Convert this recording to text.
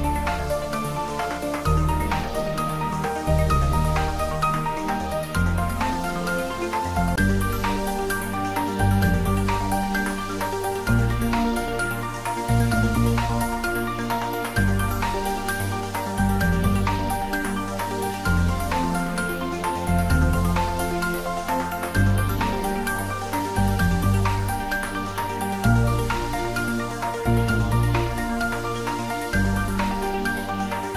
(no speech)